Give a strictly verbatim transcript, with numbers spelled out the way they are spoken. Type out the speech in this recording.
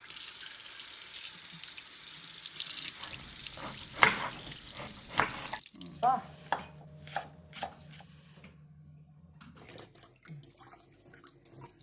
(no speech)